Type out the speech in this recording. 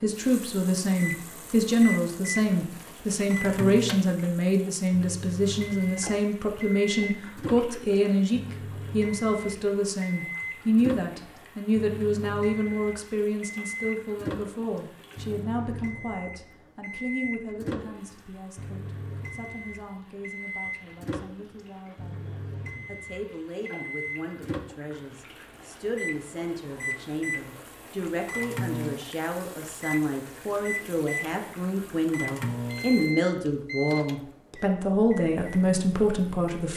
His troops were the same, his generals the same preparations had been made, the same dispositions, and the same proclamation, courte et énergique. He himself was still the same. He knew that, and knew that he was now even more experienced and skillful than before. She had now become quiet, and clinging with her little hands to the ice coat, sat on his arm gazing about her like some little wild animal. A table laden with wonderful treasures stood in the center of the chamber, directly under a shower of sunlight pouring through a half-room window in the mildewed wall. Spent the whole day at the most important part of the